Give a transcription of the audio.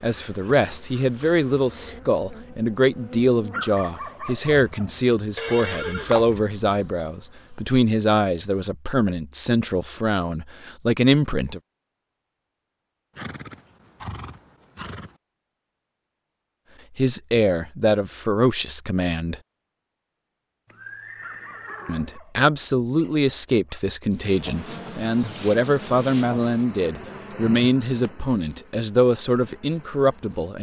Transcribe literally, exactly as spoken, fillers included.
As for the rest, he had very little skull and a great deal of jaw. His hair concealed his forehead and fell over his eyebrows. Between his eyes there was a permanent central frown, like an imprint of... His air, that of ferocious command, absolutely escaped this contagion, and, whatever Father Madeleine did, remained his opponent as though a sort of incorruptible